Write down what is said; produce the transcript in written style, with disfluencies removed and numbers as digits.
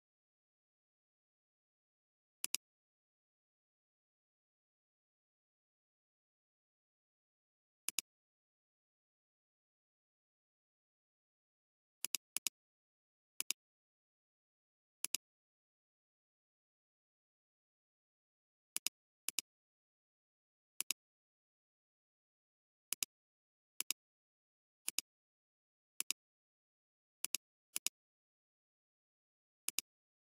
(no speech)